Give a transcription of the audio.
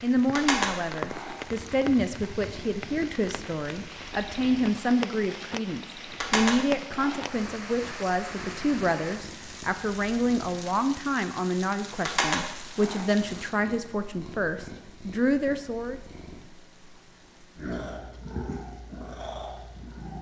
In the morning, however, the steadiness with which he adhered to his story obtained him some degree of credence, the immediate consequence of which was that the two brothers, after wrangling a long time on the knotty question which of them should try his fortune first, drew their swords